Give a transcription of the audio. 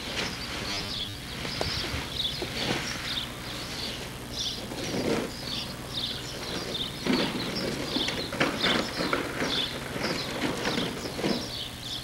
(no speech)